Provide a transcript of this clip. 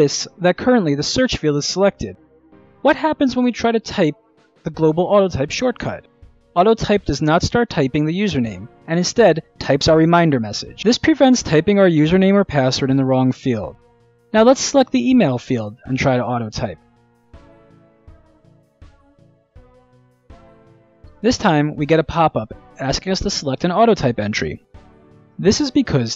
Notice that currently the search field is selected. What happens when we try to type the global autotype shortcut? Autotype does not start typing the username, and instead types our reminder message. This prevents typing our username or password in the wrong field. Now let's select the email field and try to autotype. This time we get a pop-up asking us to select an autotype entry. This is because